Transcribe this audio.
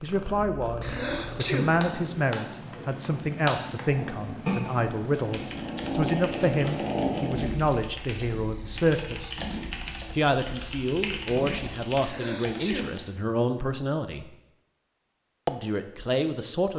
His reply was that a man of his merit had something else to think on than idle riddles. It was enough for him if he was acknowledged the hero of the circus. She either concealed, or she had lost any great interest in her own personality. Obdurate clay with a sort of